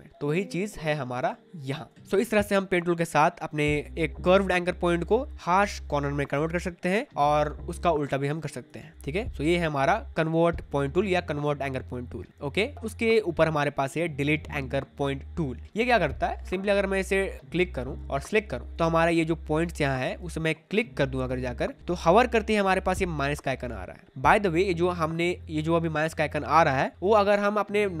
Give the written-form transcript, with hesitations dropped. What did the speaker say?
तो वही चीज है हमारा यहाँ। सो इस तरह से हम पेन टूल के साथ अपने एक कर्व्ड एंकर पॉइंट को हार्श कॉर्नर में कन्वर्ट कर सकते हैं और उसका उल्टा भी हम कर सकते हैं। ठीक है, सो ये है हमारा कन्वर्ट पॉइंट टूल या convert anchor point tool. Okay, उसके ऊपर हमारे पास है डिलीट एंकर पॉइंट टूल। ये क्या करता है, सिंपली अगर मैं इसे क्लिक करूं और सिलेक्ट करूं तो हमारा ये जो पॉइंट्स यहाँ है उसे मैं क्लिक कर दूं अगर जाकर, तो हवर करते ही हमारे पास ये माइनस का आइकन आ रहा है। बाय द वे, जो हमने ये जो अभी माइनस का आइकन आ रहा है वो अगर हम अपने